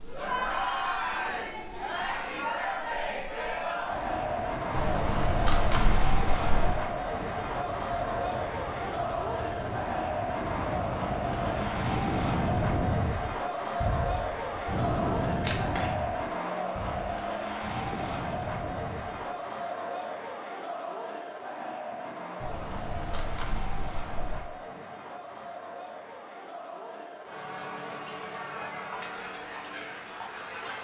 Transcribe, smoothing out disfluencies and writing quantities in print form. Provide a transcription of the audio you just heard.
(no speech)